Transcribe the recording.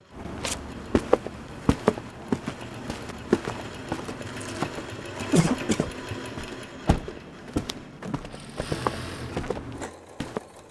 (no speech)